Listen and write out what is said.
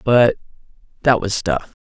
but that was stuff.